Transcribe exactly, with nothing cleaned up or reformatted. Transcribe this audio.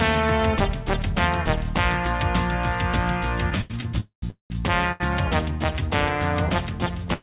(no speech)